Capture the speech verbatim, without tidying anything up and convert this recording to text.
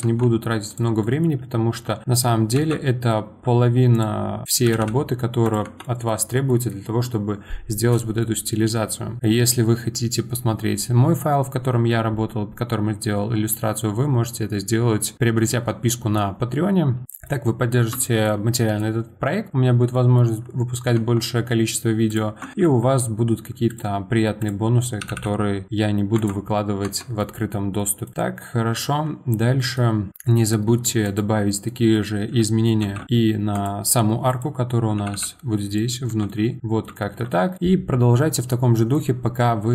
Не буду тратить много времени, потому что на самом деле это половина всей работы, которая от вас требуется для того, чтобы сделать вот эту стилизацию. Если вы хотите посмотреть мой файл, в котором я работал, в котором я сделал иллюстрацию, вы можете это сделать, приобретя подписку на Patreon. Так вы поддержите материально этот проект, у меня будет возможность выпускать большее количество видео, и у вас будут какие-то приятные бонусы, которые я не буду выкладывать в открытом доступе. Так, хорошо. Дальше не забудьте добавить такие же изменения и на саму арку, которая у нас вот здесь внутри, вот как-то так, и продолжайте в таком же духе, пока вы